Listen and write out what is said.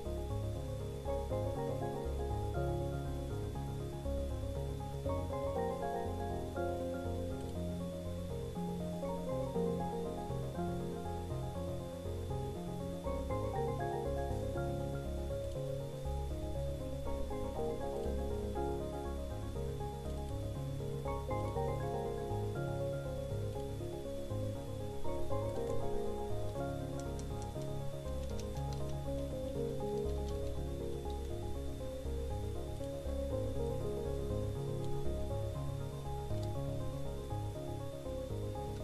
(no speech)